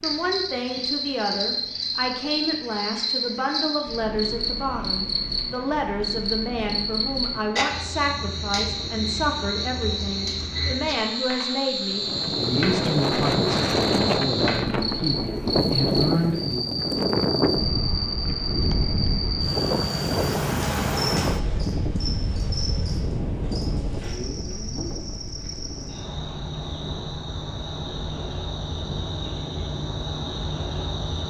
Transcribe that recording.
From one thing to the other, I came at last to the bundle of letters at the bottom, the letters of the man for whom I once sacrificed and suffered everything, the man who has made me. The Eastern Republics had learned.